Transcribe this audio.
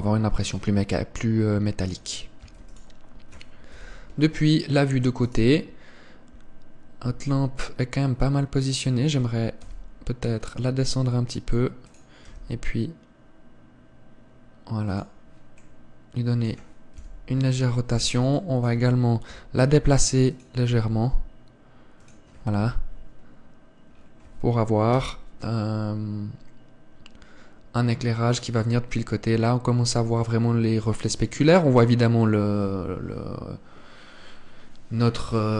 avoir une impression plus métallique. Depuis la vue de côté, notre lampe est quand même pas mal positionnée. J'aimerais peut-être la descendre un petit peu et puis voilà, lui donner une légère rotation. On va également la déplacer légèrement, voilà, pour avoir un éclairage qui va venir depuis le côté. Là on commence à voir vraiment les reflets spéculaires. On voit évidemment notre